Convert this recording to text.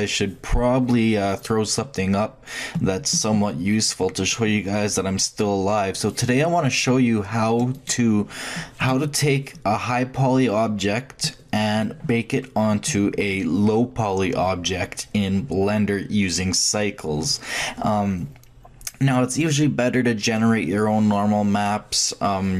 I should probably throw something up that's somewhat useful to show you guys that I'm still alive. So today I want to show you how to take a high poly object and make it onto a low poly object in Blender using cycles. Now it's usually better to generate your own normal maps.